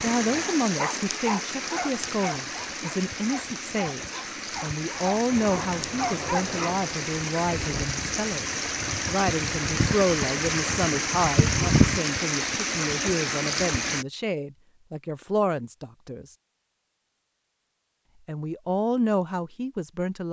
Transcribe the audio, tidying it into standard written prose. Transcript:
There are those among us who think Cecco d'Ascoli is an innocent sage, when we all know how he was burnt alive for being wiser than his fellows. "Riding from Pistoia when the sun is high is not the same thing as kicking your heels on a bench in the shade, like your Florence doctors." And we all know how he was burnt alive